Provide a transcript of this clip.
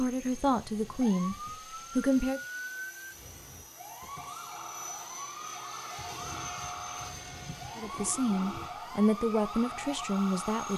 imparted her thought to the queen, who compared the scene, and that the weapon of Tristram was that which